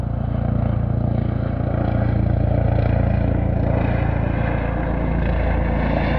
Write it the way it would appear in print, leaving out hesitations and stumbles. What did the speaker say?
(no speech)